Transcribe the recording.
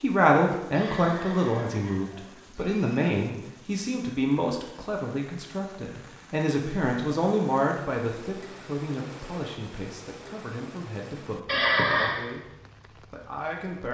He rattled and clanked a little as he moved, but in the main he seemed to be most cleverly constructed, and his appearance was only marred by the thick coating of polishing paste that covered him from head to foot. "But I can bear